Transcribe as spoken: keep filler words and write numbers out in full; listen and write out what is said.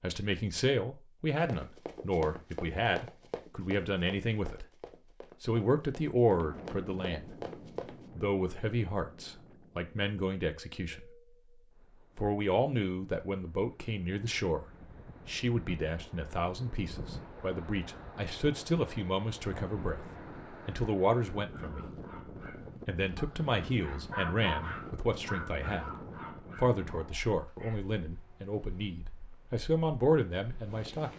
As to making sail, we had none, nor, if we had, could we have done anything with it. So we worked at the oar toward the land, though with heavy hearts, like men going to execution. For we all knew that when the boat came near the shore, she would be dashed in a thousand pieces by the breach. I stood still a few moments to recover breath, until the waters went from me, and then took to my heels and ran, with what strength I had, farther toward the shore. Only linen and open need. I swam on board in them and my stockings.